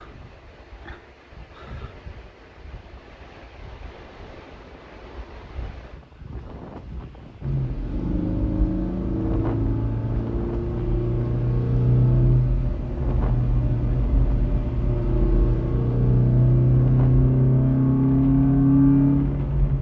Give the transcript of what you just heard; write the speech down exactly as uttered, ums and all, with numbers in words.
(no speech)